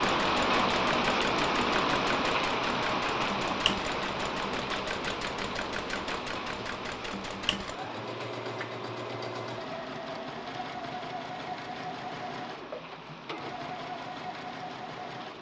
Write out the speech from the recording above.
(no speech)